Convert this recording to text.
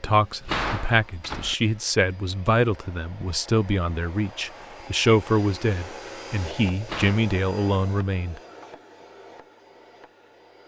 toxin, the package that she had said was vital to them, was still beyond their reach. The chauffeur was dead, and he, Jimmie Dale, alone remained.